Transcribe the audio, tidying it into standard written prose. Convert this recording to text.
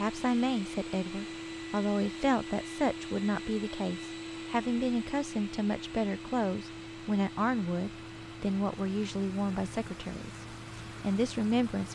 "Perhaps I may," said Edward, although he felt that such would not be the case, having been accustomed to much better clothes when at Arnwood than what were usually worn by secretaries, and this remembrance